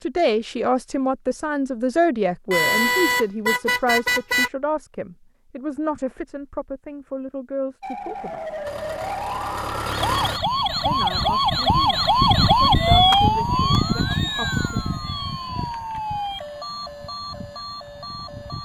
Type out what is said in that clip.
Today she asked him what the signs of the zodiac were, and he said he was surprised that she should ask him. It was not a fit and proper thing for little girls to talk about. Then I asked Regina, pointed out the direction exactly opposite